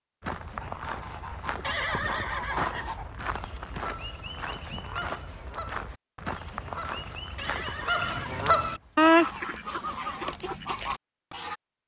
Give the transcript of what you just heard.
(no speech)